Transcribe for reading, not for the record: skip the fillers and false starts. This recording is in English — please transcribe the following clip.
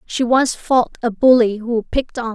She once fought a bully who picked on